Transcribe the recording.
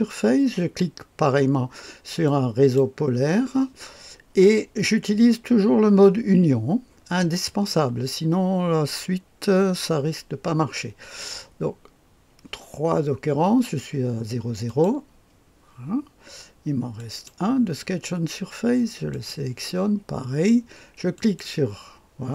Surface, je clique pareillement sur un réseau polaire et j'utilise toujours le mode Union, indispensable, sinon la suite ça risque de pas marcher. Donc 3 occurrences, je suis à 0,0. Voilà. Il m'en reste un de Sketch on Surface, je le sélectionne, pareil, je clique sur